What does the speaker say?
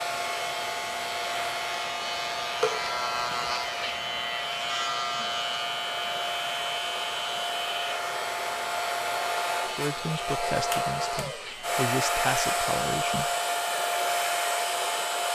Puritans protest against him for this tacit toleration.